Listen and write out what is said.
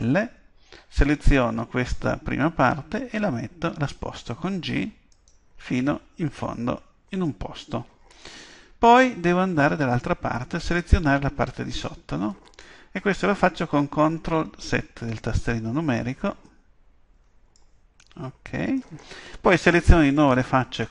seleziono questa prima parte e la sposto con G fino in fondo in un posto. Poi devo andare dall'altra parte, selezionare la parte di sotto, no? E questo lo faccio con CTRL 7 del tastierino numerico. Ok. Poi seleziono di nuovo le facce